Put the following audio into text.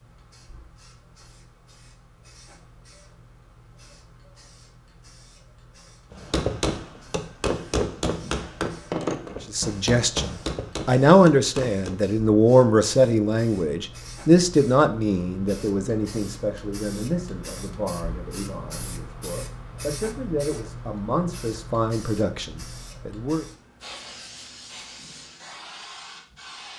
Suggestion. I now understand that in the warm Rossetti language, this did not mean that there was anything specially reminiscent of the Bard of Avon in this book, but simply that it was a monstrous fine production that worked.